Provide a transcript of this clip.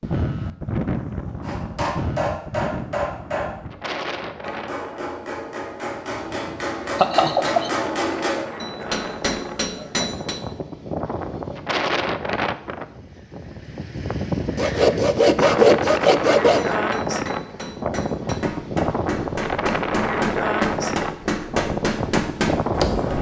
Dogs. Dogs.